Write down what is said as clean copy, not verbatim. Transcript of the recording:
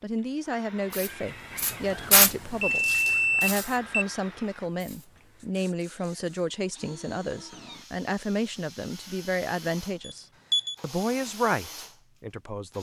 but in these I have no great faith, yet grant it probable, and have had from some chemical men, namely from Sir George Hastings and others, an affirmation of them to be very advantageous. The boy is right, interposed the